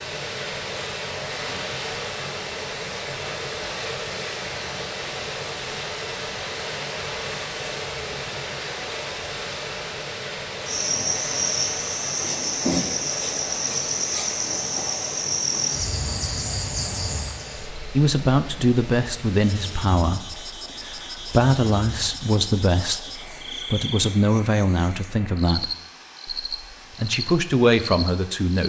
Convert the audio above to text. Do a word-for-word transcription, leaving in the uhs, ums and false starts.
He was about to do the best within his power. Bad, alas, was the best, but it was of no avail now to think of that. And she pushed away from her the two notes